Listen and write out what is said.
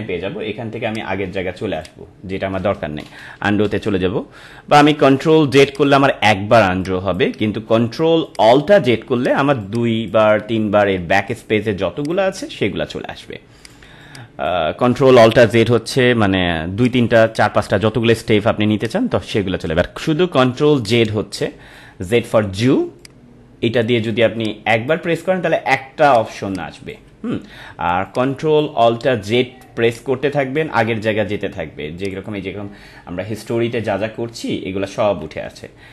পেয়ে যাব। এখান থেকে আমি আগের জায়গায় চলে আসব, যেটা আমার দরকার নেই। আন্ডোতে চলে যাব, বা আমি কন্ট্রোল জেড করলে আমার একবার আন্ড্রো হবে, কিন্তু কন্ট্রোল অল্টা জেড করলে আমার 2বার 3বার এর ব্যাক স্পেসে যতগুলো আছে সেগুলো চলে আসবে। কন্ট্রোল অল্টা জেড হচ্ছে মানে 2, 3টা 4, 5টা যতগুলো স্টেপ আপনি নিতে চান তো সেগুলো চলে যাবে। আর শুধু কন্ট্রোল জেড হচ্ছে জেড ফর জু, এটা দিয়ে যদি আপনি একবার প্রেস করেন তাহলে একটা অপশন আসবে। আর কন্ট্রোল অল্টা জেড প্রেস করতে থাকবেন, আগের জায়গায় যেতে থাকবে, যেরকম আমরা হিস্টোরিতে যা যা করছি এগুলো সব উঠে আছে।